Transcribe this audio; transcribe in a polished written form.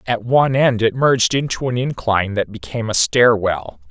At one end, it merged into an incline that became a stairwell.